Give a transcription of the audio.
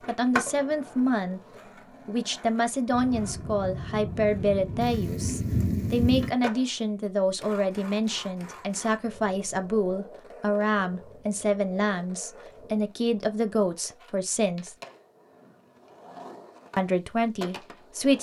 But on the 7th month, which the Macedonians call Hyperbereteus, they make an addition to those already mentioned and sacrifice a bull, a ram, and 7 lambs, and a kid of the goats for sins. 120. Sweet